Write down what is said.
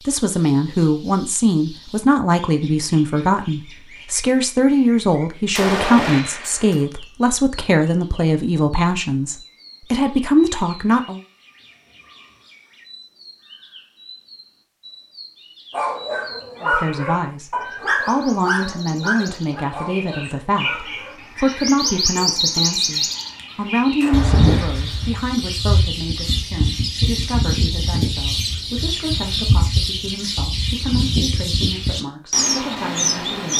This was a man who, once seen, was not likely to be soon forgotten. Scarce 30 years old, he showed a countenance scathed, less with care than the play of evil passions. It had become the talk not only of pairs of eyes, all belonging to men willing to make affidavit of the fact, for it could not be pronounced a fancy. On rounding the Missouri road, behind which both had made disappearance, he discovered he had done so. With this grotesque apostrophe to himself, he commenced retracing the footmarks that had guided him to